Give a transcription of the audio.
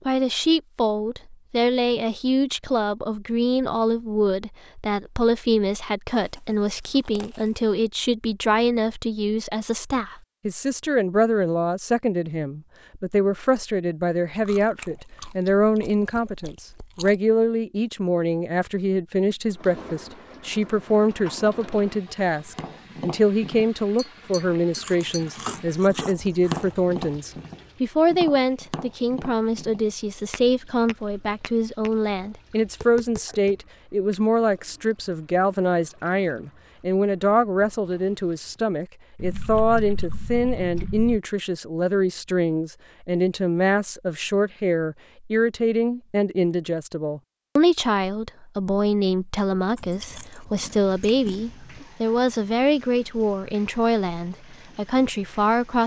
By the sheepfold there lay a huge club of green olive wood that Polyphemus had cut and was keeping until it should be dry enough to use as a staff. His sister and brother-in-law seconded him, but they were frustrated by their heavy outfit and their own incompetence. Regularly each morning after he had finished his breakfast, she performed her self-appointed task, until he came to look for her ministrations as much as he did for Thornton's. Before they went, the king promised Odysseus a safe convoy back to his own land. In its frozen state, it was more like strips of galvanized iron, and when a dog wrestled it into his stomach, it thawed into thin and innutritious leathery strings and into mass of short hair, irritating and indigestible. The only child, a boy named Telemachus, was still a baby. There was a very great war in Troyland, a country far across